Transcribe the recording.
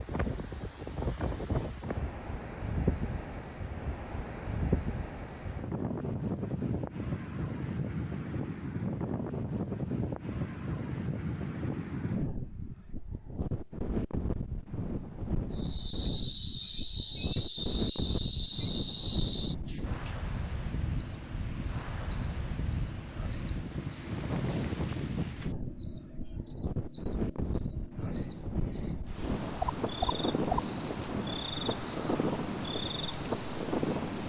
(no speech)